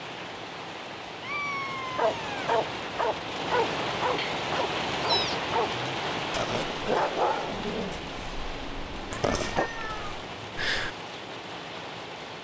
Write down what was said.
(no speech)